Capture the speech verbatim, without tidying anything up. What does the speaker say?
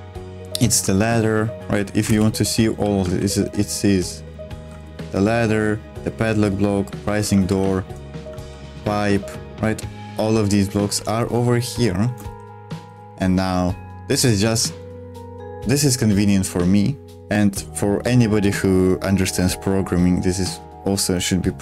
it's the ladder, right? If you want to see all of it, it's, it sees the ladder, the padlock block, rising door, pipe, right? All of these blocks are over here. And now this is just, this is convenient for me, and for anybody who understands programming, this is also should be